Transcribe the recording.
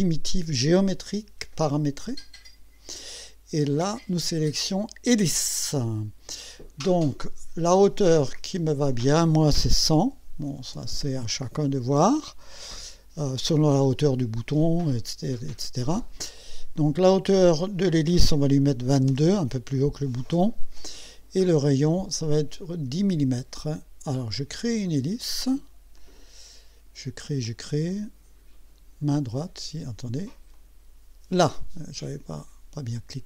primitive géométrique paramétrée. Et là, nous sélectionnons hélice. Donc, la hauteur qui me va bien, moi, c'est 100. Bon, ça, c'est à chacun de voir, selon la hauteur du bouton, etc. Donc, la hauteur de l'hélice, on va lui mettre 22, un peu plus haut que le bouton. Et le rayon, ça va être 10 mm. Alors, je crée une hélice. Je crée. Main droite, si, attendez. Là, j'avais pas bien cliqué.